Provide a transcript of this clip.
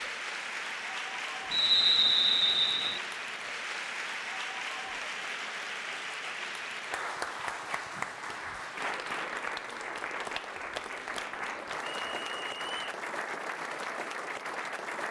(no speech)